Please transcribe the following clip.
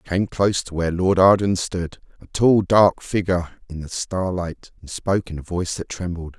came close to where Lord Arden stood, a tall, dark figure in the starlight, and spoke in a voice that trembled.